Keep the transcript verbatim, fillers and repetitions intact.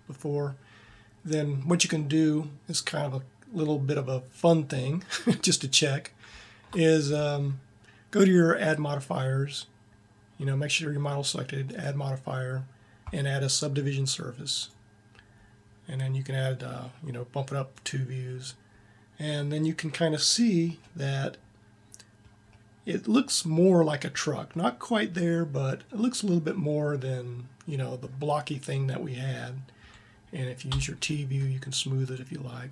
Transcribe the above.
before, then what you can do is kind of a little bit of a fun thing, just to check, is um, go to your add modifiers, you know, make sure your model selected, add modifier, and add a subdivision surface. And then you can add, uh, you know, bump it up two views. And then you can kind of see that it looks more like a truck. Not quite there, but it looks a little bit more than, you know, the blocky thing that we had. And if you use your T view, you can smooth it if you like.